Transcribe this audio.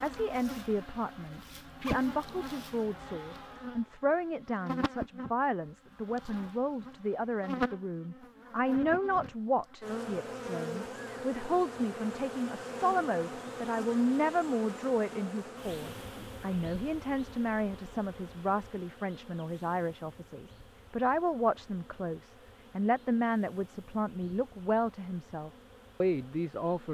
As he entered the apartment, he unbuckled his broadsword, and throwing it down with such violence that the weapon rolled to the other end of the room, "I know not what," he exclaimed, "withholds me from taking a solemn oath that I will never more draw it in his cause. I know he intends to marry her to some of his rascally Frenchmen or his Irish officers, but I will watch them close, and let the man that would supplant me look well to himself." Wait, these offers